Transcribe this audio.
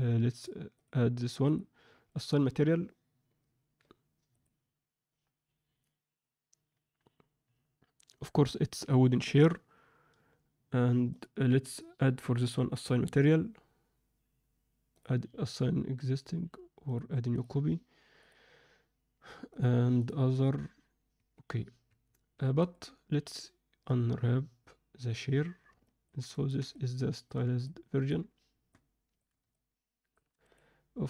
let's add this one, assign material. Of course it's a wooden chair, and let's add for this one assign material, add assign existing or add a new copy, and other. Okay, but let's unwrap the chair. So this is the stylized version of